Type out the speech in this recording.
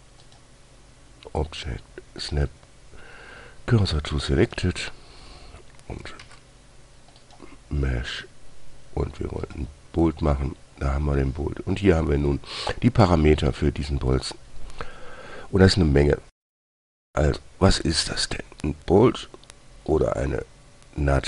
Object Snap Cursor to Selected und Mesh und wir wollten Bold machen. Da haben wir den Bold. Und hier haben wir nun die Parameter für diesen Bolzen. Und das ist eine Menge. Also, was ist das denn? Ein Bolt oder eine NUT